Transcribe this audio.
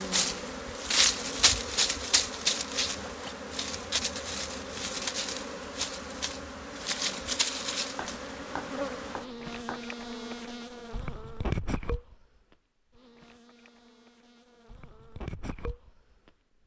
(no speech)